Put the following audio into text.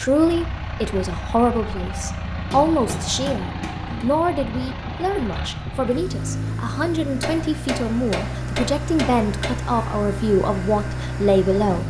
Truly, it was a horrible place, almost sheer. Nor did we learn much, for beneath us, 120 feet or more, the projecting bend cut off our view of what lay below.